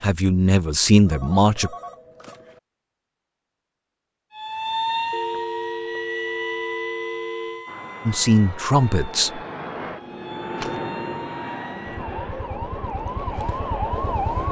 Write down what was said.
Have you never seen them march? Seen trumpets?